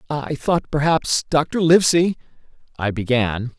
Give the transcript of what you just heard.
"I thought perhaps Dr. Livesey—" I began.